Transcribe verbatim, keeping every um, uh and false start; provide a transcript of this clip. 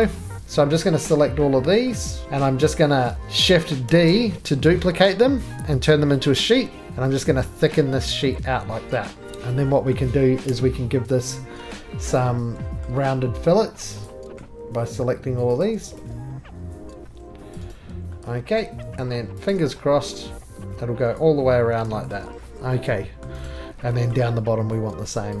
So I'm just going to select all of these and I'm just going to Shift D to duplicate them and turn them into a sheet. And I'm just going to thicken this sheet out like that. And then what we can do is we can give this some rounded fillets by selecting all of these. Okay, and then fingers crossed, it'll go all the way around like that. Okay, and then down the bottom we want the same.